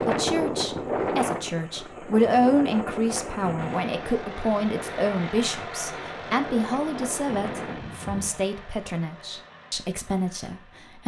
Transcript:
The church, as a church, would own increased power when it could appoint its own bishops and be wholly dissevered from state patronage, expenditure,